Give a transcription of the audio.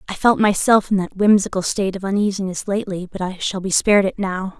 I felt myself in that whimsical state of uneasiness lately, but I shall be spared it now.